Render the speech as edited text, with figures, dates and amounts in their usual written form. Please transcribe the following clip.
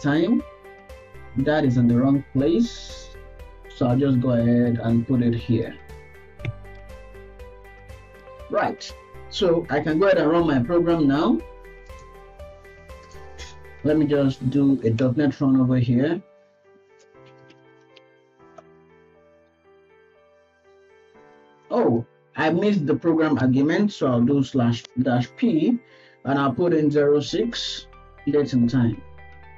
time. That is in the wrong place, so I'll just go ahead and put it here. Right, so I can go ahead and run my program now. Let me just do a .NET run over here. Oh, I missed the program argument, so I'll do /-p and I'll put in 06 date and time.